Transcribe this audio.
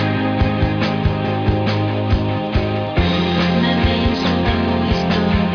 (no speech)